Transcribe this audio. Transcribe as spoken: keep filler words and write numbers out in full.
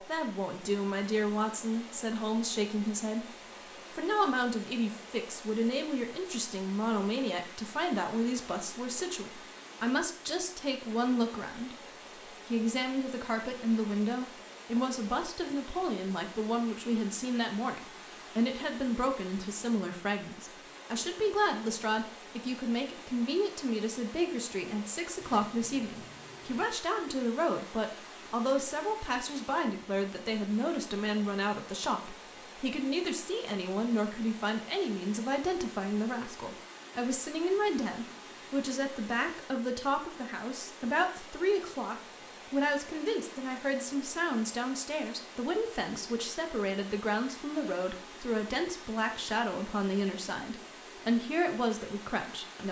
"That won't do, my dear Watson," said Holmes, shaking his head, "for no amount of idée fixe would enable your interesting monomaniac to find out where these busts were situate. I must just take one look round." He examined the carpet and the window. It was a bust of Napoleon like the one which we had seen that morning, and it had been broken into similar fragments. "I should be glad, Lestrade, if you could make it convenient to meet us at Baker Street at six o'clock this evening." He rushed out into the road, but, although several passers by declared that they had noticed a man run out of the shop, he could neither see anyone nor could he find any means of identifying the rascal. I was sitting in my den, which is at the back of the top of the house, about three o'clock, when I was convinced that I heard some sounds downstairs. The wooden fence which separated the grounds from the road threw a dense black shadow upon the inner side, and here it was that we crouched.